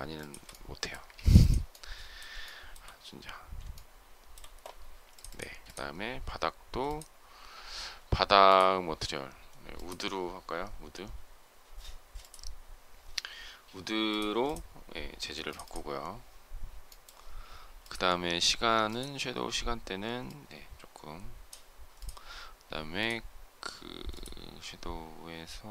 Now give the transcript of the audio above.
많이는 못해요. 진짜. 네, 그 다음에 바닥도 바닥 머티리얼 우드로 할까요? 우드로 재질을 바꾸고요. 그 다음에 시간은 섀도우 시간대는 조금, 그 다음에 그 섀도우에서